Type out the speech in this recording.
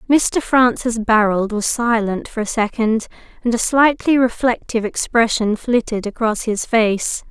Mr. Francis Barold was silent for a second, and a slightly reflective expression flitted across his face.